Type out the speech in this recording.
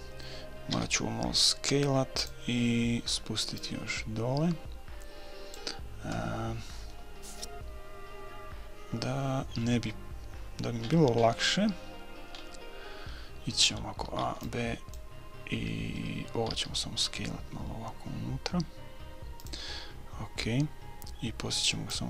Morat ću malo scalat i spustiti još dole. Da bi bilo lakše. Ići ćemo ovako A, B i ovo ćemo samo scalat malo ovako unutra. Ok. I poslije ćemo ga samo